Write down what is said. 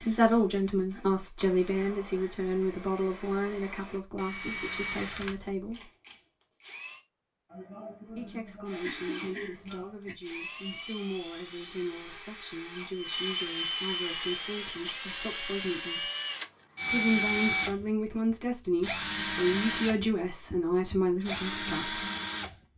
"Is that all, gentlemen?" asked Jellyband as he returned with a bottle of wine and a couple of glasses which he placed on the table. Each exclamation against this dog of a Jew, and still more over a general reflection on Jewish misery, avarice and cruelty, was felt pleasantly. "'Tis in vain struggling with one's destiny, for you to your Jewess, and I to my little sister."